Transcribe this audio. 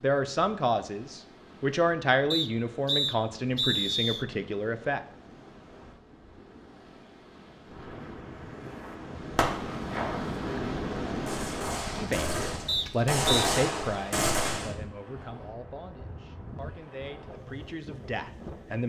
There are some causes which are entirely uniform and constant in producing a particular effect. Let him forsake pride, let him overcome all bondage. Hearken they to the preachers of death, and the